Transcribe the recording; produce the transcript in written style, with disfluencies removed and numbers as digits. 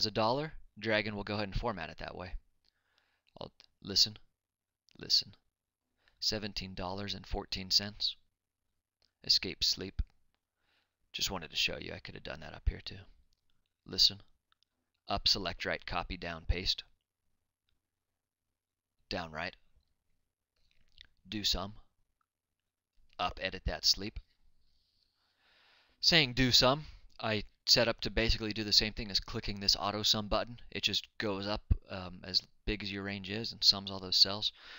as $1, Dragon will go ahead and format it that way. I'll listen. $17.14. Escape sleep. Just wanted to show you I could have done that up here too. Listen. Up, select right, copy, down, paste. Down, right. Do some. Up, edit that, sleep. Saying do some, I set up to basically do the same thing as clicking this auto sum button. It just goes up as big as your range is and sums all those cells.